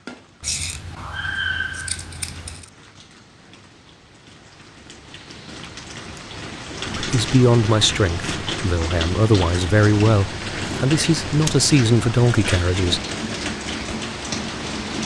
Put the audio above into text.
Is beyond my strength, though I am otherwise very well, and this is not a season for donkey carriages.